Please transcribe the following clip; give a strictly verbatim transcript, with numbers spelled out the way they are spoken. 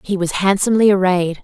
He was handsomely arrayed,